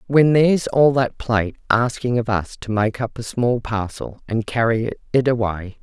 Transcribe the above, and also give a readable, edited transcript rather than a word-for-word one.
When there's all that plate asking of us to make up a small parcel and carry it away,